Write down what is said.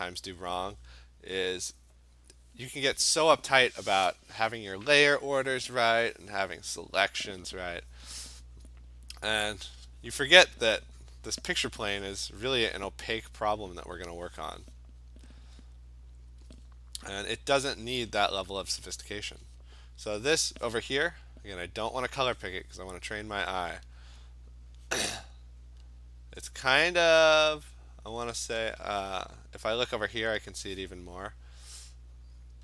sometimes do wrong is you can get so uptight about having your layer orders right and having selections right, and you forget that this picture plane is really an opaque problem that we're going to work on, and it doesn't need that level of sophistication. So this over here, again, I don't want to color pick it because I want to train my eye. It's kind of, I want to say, if I look over here I can see it even more.